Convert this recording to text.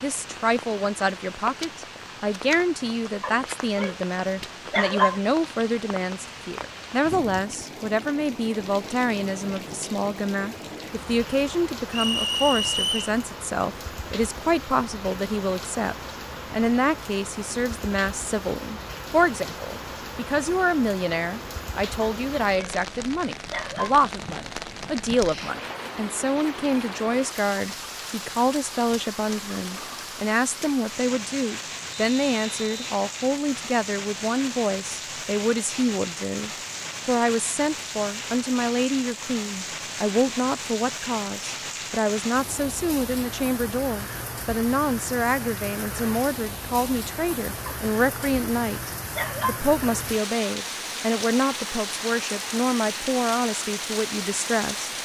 this trifle once out of your pocket, I guarantee you that that's the end of the matter, and that you have no further demands to fear. Nevertheless, whatever may be the Voltarianism of the small gamin, if the occasion to become a chorister presents itself, it is quite possible that he will accept, and in that case he serves the mass civilly. For example, because you are a millionaire, I told you that I exacted money, a lot of money, a deal of money. And so when he came to Joyous Garde, he called his fellowship unto him, and asked them what they would do. Then they answered, all wholly together with one voice, they would as he would do. For I was sent for unto my lady your queen, I wot not for what cause, but I was not so soon within the chamber door, but anon Sir Agravaine and Sir Mordred called me traitor and recreant knight. The Pope must be obeyed, and it were not the Pope's worship, nor my poor honesty to wit you distressed.